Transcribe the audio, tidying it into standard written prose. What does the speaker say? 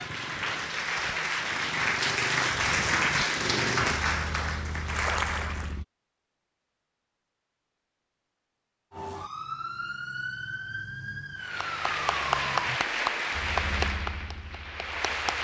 (no speech)